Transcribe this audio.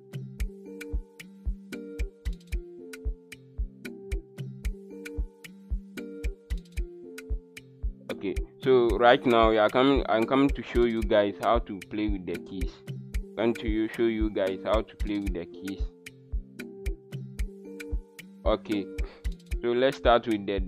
Okay, so right now I'm coming to show you guys how to play with the keys. Show you guys how to play with the keys. Okay, so let's start with the